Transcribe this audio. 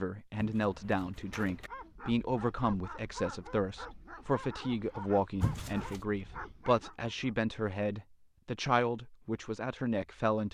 and knelt down to drink, being overcome with excess of thirst, for fatigue of walking, and for grief. But as she bent her head, the child which was at her neck fell into